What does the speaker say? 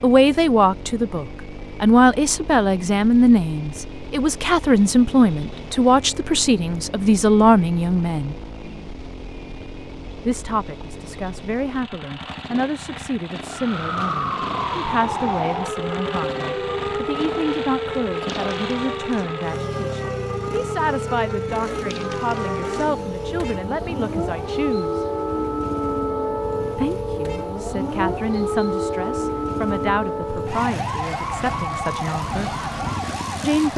Away they walked to the book, and while Isabella examined the names, it was Catherine's employment to watch the proceedings of these alarming young men. This topic was discussed very happily, and others succeeded of similar moment. We passed away the similar holiday, but the evening did not close without a little return to agitation. Be satisfied with doctoring and coddling yourself and the children, and let me look as I choose. Thank you, said Catherine in some distress, from a doubt of the propriety of accepting such an offer. Jane